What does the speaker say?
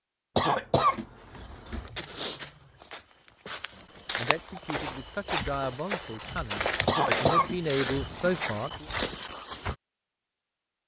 And executed with such a diabolical talent that no been able so far to